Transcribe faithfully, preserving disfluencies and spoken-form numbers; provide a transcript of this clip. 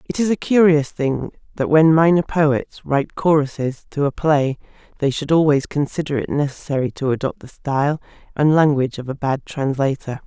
It is a curious thing that when minor poets write choruses to a play, they should always consider it necessary to adopt the style and language of a bad translator.